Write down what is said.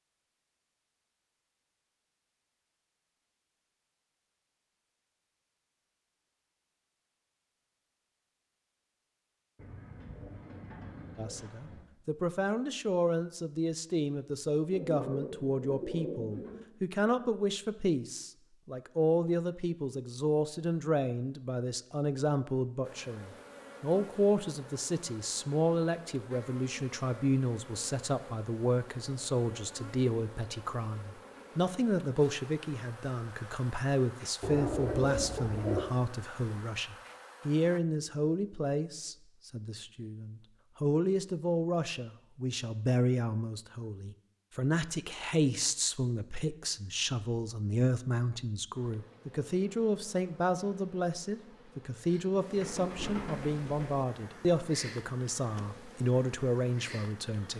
Ambassador, the profound assurance of the esteem of the Soviet government toward your people, who cannot but wish for peace, like all the other peoples exhausted and drained by this unexampled butchery. In all quarters of the city, small elective revolutionary tribunals were set up by the workers and soldiers to deal with petty crime. Nothing that the Bolsheviki had done could compare with this fearful blasphemy in the heart of Holy Russia. "Here in this holy place," said the student, "holiest of all Russia, we shall bury our most holy." Frenetic haste swung the picks and shovels, and the earth mountains grew. The Cathedral of St. Basil the Blessed, the Cathedral of the Assumption are being bombarded. The office of the Commissar, in order to arrange for a return to